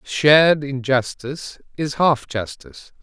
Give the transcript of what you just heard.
Shared injustice is half justice.